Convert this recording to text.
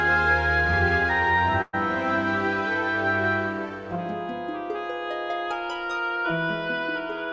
(no speech)